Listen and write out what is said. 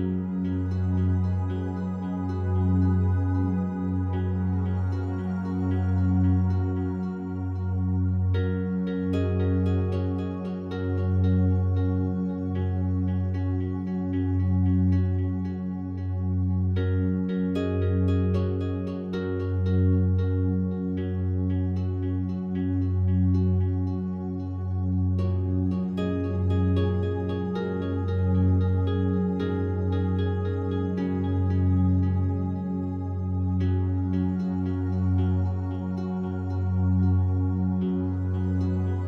(no speech)